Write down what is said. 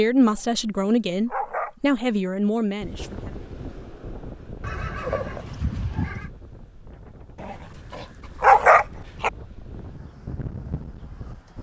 beard and mustache had grown again, now heavier and more mannish from having...